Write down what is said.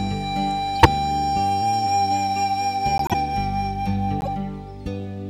(no speech)